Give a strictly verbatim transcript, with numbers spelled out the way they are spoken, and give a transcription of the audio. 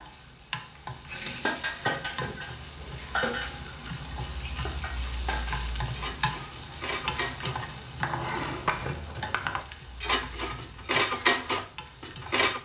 (no speech)